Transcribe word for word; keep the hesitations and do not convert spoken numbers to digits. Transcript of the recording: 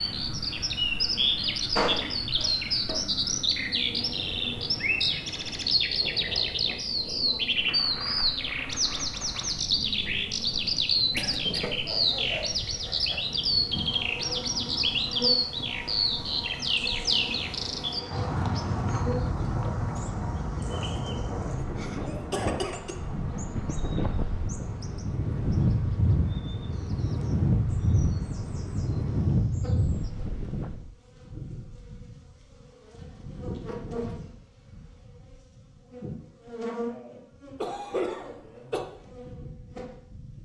(no speech)